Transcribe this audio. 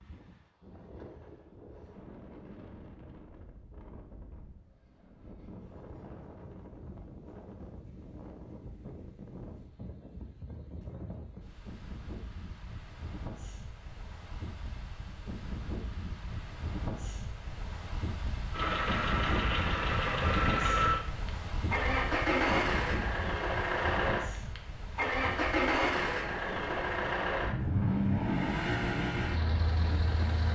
(no speech)